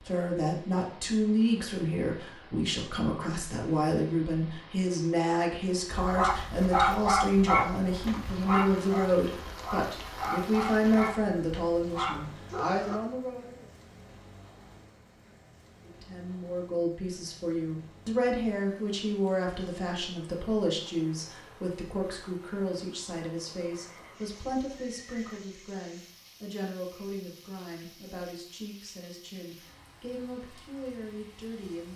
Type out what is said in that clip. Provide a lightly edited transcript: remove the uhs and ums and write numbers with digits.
that not 2 leagues from here we shall come across that wily Reuben, his nag, his cart, and the tall stranger on a heap in the middle of the road. But if we find my friend, the tall Englishman, either on the road, 10 more gold pieces for you. His red hair, which he wore after the fashion of the Polish Jews, with the corkscrew curls each side of his face, was plentifully sprinkled with grime. A general coating of grime about his cheeks and his chin gave him a peculiarly dirty and